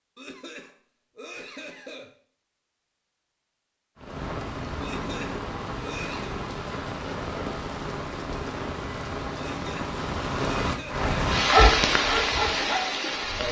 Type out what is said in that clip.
(no speech)